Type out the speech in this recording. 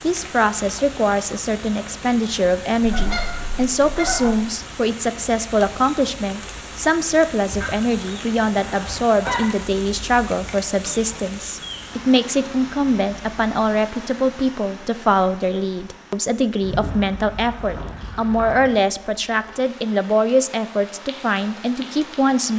This process requires a certain expenditure of energy and so presumes, for its successful accomplishment, some surplus of energy beyond that absorbed in the daily struggle for subsistence. It makes it incumbent upon all reputable people to follow their lead. A degree of mental effort, a more or less protracted and laborious effort to find and to keep one's